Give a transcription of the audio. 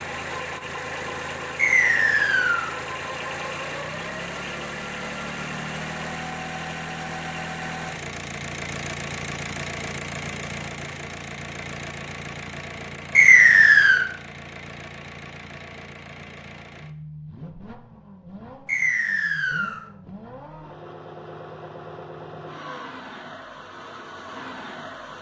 (no speech)